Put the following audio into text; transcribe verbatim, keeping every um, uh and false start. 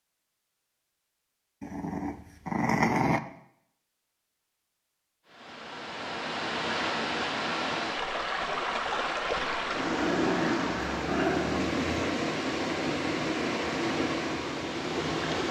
(no speech)